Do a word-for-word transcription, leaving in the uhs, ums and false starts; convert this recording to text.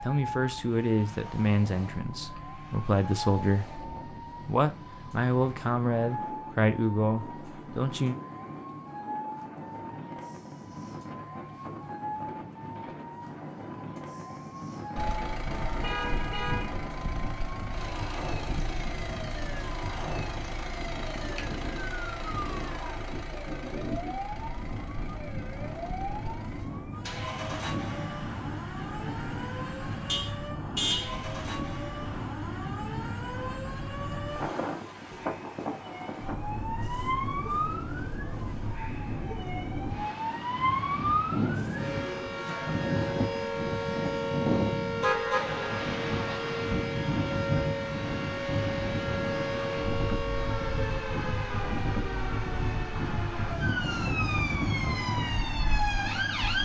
"Tell me first who it is that demands entrance," replied the soldier. "What, my old comrade!" cried Ugo. "Don't you